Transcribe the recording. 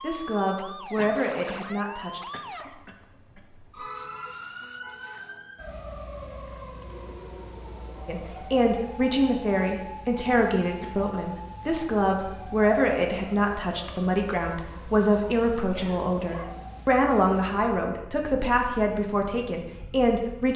this glove wherever it had not touched earth. And, reaching the ferry, interrogated the boatman. This glove, wherever it had not touched the muddy ground, was of irreproachable odor. Ran along the high road, took the path he had before taken, and, reaching